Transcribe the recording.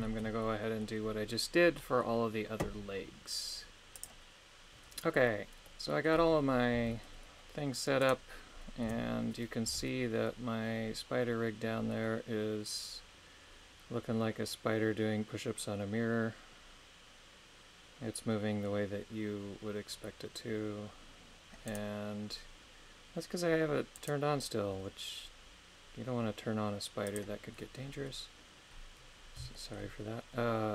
I'm going to go ahead and do what I just did for all of the other legs. Okay, so I got all of my things set up, and you can see that my spider rig down there is looking like a spider doing push-ups on a mirror. It's moving the way that you would expect it to, and that's because I have it turned on still, which you don't want to turn on a spider. That could get dangerous. Sorry for that.